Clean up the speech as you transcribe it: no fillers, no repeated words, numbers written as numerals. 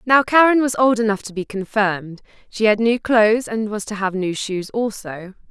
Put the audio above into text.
Now Karen was old enough to be confirmed. She had new clothes and was to have new shoes also.